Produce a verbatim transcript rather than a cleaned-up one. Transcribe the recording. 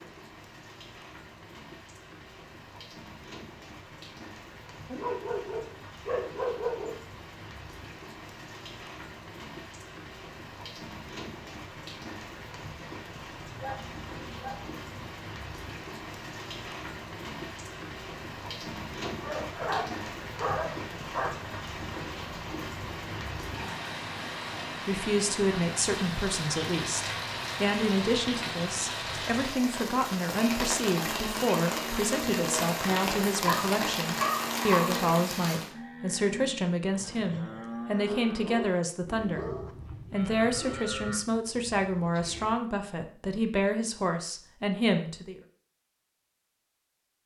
Refuse to admit certain persons at least, and in addition to this, everything forgotten or unperceived before presented itself now to his recollection, here with all his might, and Sir Tristram against him, and they came together as the thunder. And there Sir Tristram smote Sir Sagramore a strong buffet, that he bare his horse, and him to the earth.